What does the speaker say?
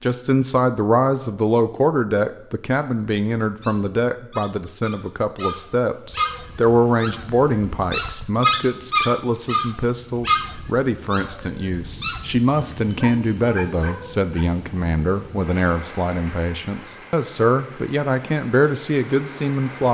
Just inside the rise of the low quarterdeck, the cabin being entered from the deck by the descent of a couple of steps, there were ranged boarding pikes, muskets, cutlasses, and pistols, ready for instant use. "She must and can do better, though," said the young commander, with an air of slight impatience. "Yes, sir, but yet I can't bear to see a good seaman fly.